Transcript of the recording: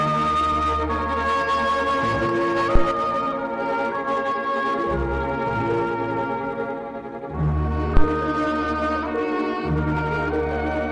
(no speech)